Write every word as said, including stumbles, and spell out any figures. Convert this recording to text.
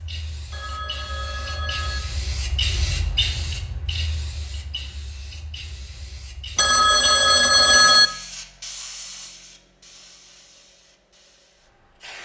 (no speech)